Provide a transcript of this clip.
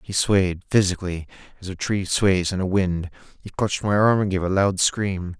He swayed, physically, as a tree sways in a wind. He clutched my arm and gave a loud scream.